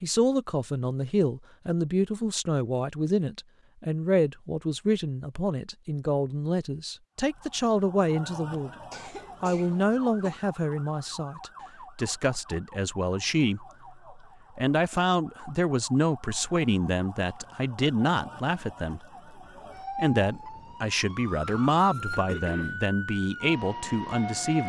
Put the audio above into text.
He saw the coffin on the hill and the beautiful Snow White within it, and read what was written upon it in golden letters. "Take the child away into the wood. I will no longer have her in my sight." Disgusted as well as she. And I found there was no persuading them that I did not laugh at them, and that I should be rather mobbed by them than be able to undeceive